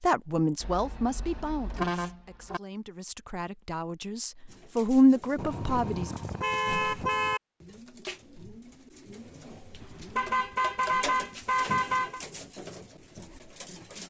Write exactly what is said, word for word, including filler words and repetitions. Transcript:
"That woman's wealth must be boundless," exclaimed aristocratic dowagers, for whom the grip of poverty's